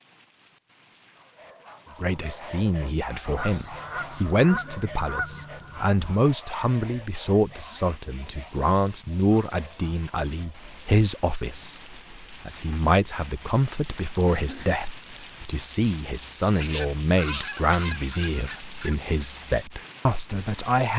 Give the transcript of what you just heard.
Great esteem he had for him. He went to the palace, and most humbly besought the Sultan to grant Nur ad-Din Ali his office, that he might have the comfort before his death to see his son-in-law made Grand Vizier in his stead. Master, that I